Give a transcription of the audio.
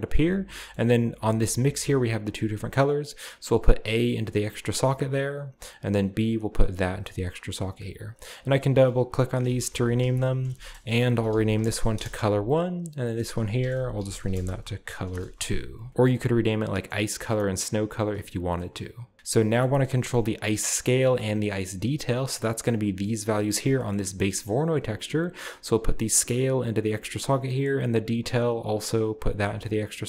up here. And then on this mix here, we have the two different colors. So we'll put A into the extra socket there, and then B, we'll put that into the extra socket here. And I can double click on these to rename them, and I'll rename this one to color 1, and then this one here, I'll just rename that to color 2. Or you could rename it like ice color and snow color if you wanted to. So now I want to control the ice scale and the ice detail, so that's going to be these values here on this base Voronoi texture. So we'll put the scale into the extra socket here, and the detail also put that into the extra